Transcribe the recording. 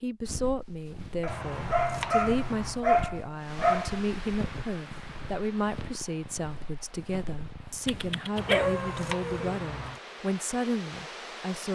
He besought me, therefore, to leave my solitary isle and to meet him at Perth, that we might proceed southwards together, sick and hardly able to hold the rudder, when suddenly I saw